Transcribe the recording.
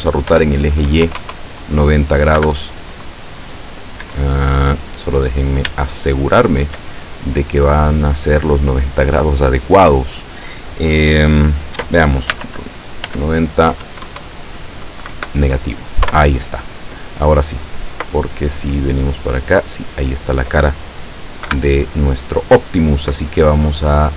a rotar en el eje Y 90 grados. Solo déjenme asegurarme de que van a ser los 90 grados adecuados. Veamos, 90 negativo, ahí está. Ahora sí, porque si venimos para acá, sí, ahí está la cara de nuestro Optimus, así que vamos a